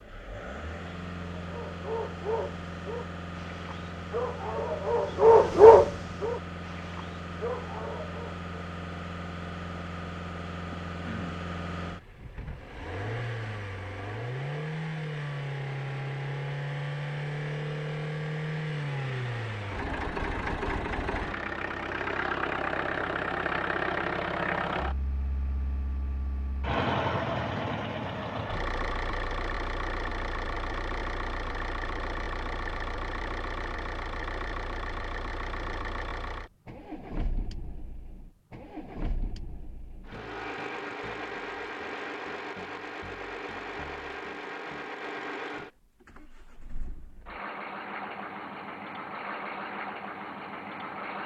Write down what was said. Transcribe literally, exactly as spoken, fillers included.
(no speech)